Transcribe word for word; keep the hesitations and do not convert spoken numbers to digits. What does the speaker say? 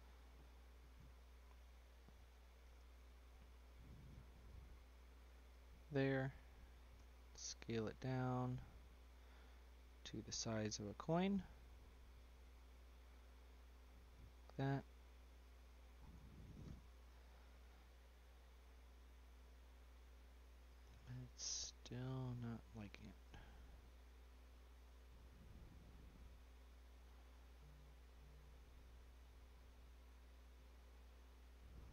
There. Scale it down to the size of a coin. Like that. It's still not liking it.